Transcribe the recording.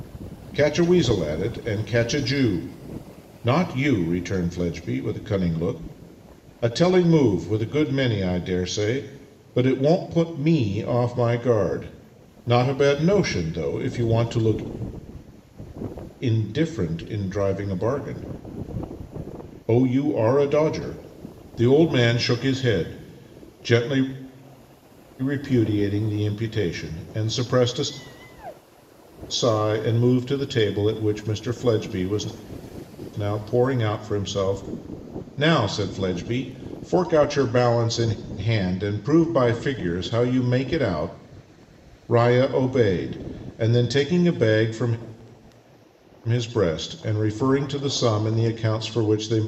Catch a weasel at it, and catch a Jew. Not you, returned Fledgeby, with a cunning look. A telling move with a good many, I dare say, but it won't put me off my guard. Not a bad notion, though, if you want to look indifferent in driving a bargain. Oh, you are a dodger. The old man shook his head, gently repudiating the imputation, and suppressed a sigh and moved to the table at which Mr. Fledgeby was now pouring out for himself. Now, said Fledgeby, fork out your balance in hand and prove by figures how you make it out. Riah obeyed, and then taking a bag from his breast and referring to the sum in the accounts for which they